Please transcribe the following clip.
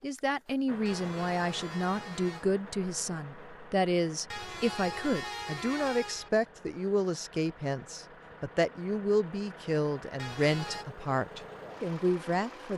Is that any reason why I should not do good to his son? That is, if I could. I do not expect that you will escape hence, but that you will be killed and rent apart. And grieve wrath for